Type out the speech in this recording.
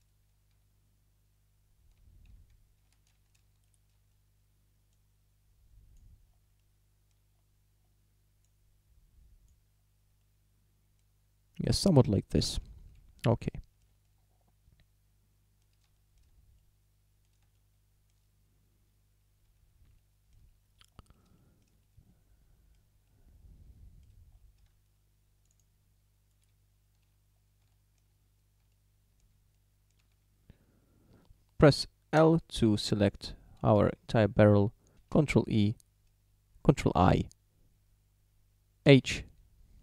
Yes, somewhat like this. Okay. Press L to select our entire barrel, Ctrl E, Ctrl I, H